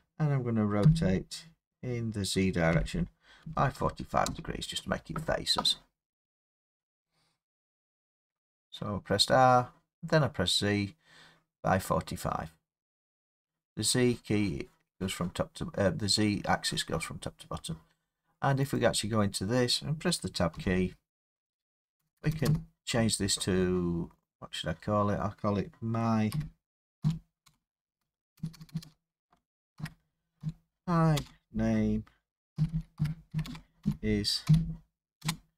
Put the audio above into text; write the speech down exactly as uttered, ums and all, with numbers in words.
and I'm going to rotate in the Z direction by forty-five degrees just to make it face us. So I pressed R, then I press Z by forty-five. The Z key goes from top to uh, the Z axis goes from top to bottom. And if we actually go into this and press the tab key, we can change this to, what should I call it? I'll call it my my name is